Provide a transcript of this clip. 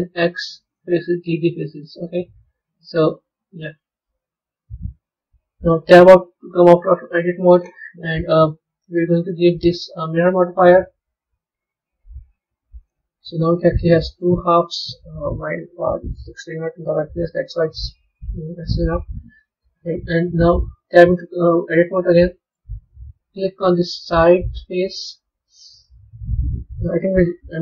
X faces, GD faces. Okay, so yeah. Now tab out to come out of edit mode, and we're going to give this mirror modifier. So now it actually has two halves. My part is 16 in the right place, that's why it's messing up. Okay, and now tab into edit mode again. Click on this side face. I think